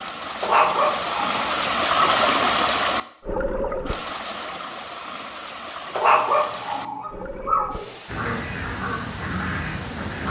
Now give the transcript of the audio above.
(no speech)